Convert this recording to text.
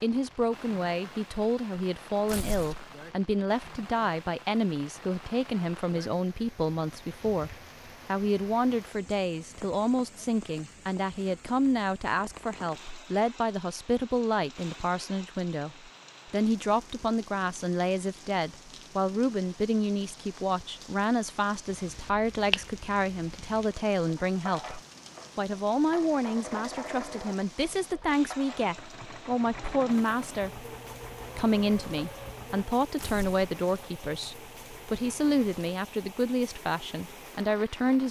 In his broken way, he told how he had fallen ill and been left to die by enemies who had taken him from his own people months before, how he had wandered for days till almost sinking, and that he had come now to ask for help, led by the hospitable light in the parsonage window. Then he dropped upon the grass and lay as if dead, while Reuben, bidding Eunice keep watch, ran as fast as his tired legs could carry him to tell the tale and bring help. "Spite of all my warnings, Master trusted him, and this is the thanks we get. Oh, my poor Master," coming in to me, and thought to turn away the doorkeepers. But he saluted me after the goodliest fashion, and I returned his